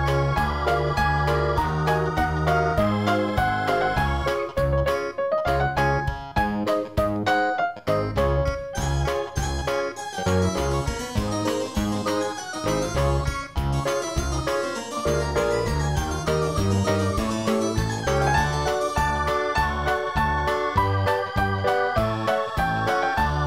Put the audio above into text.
(no speech)